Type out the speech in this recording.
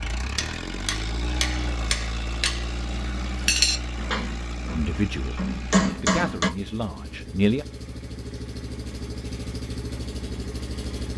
Individual. The gathering is large, nearly